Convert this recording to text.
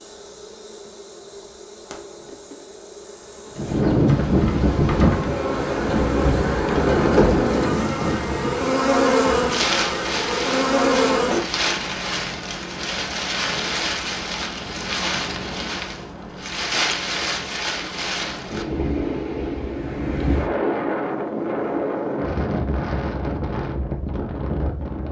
(no speech)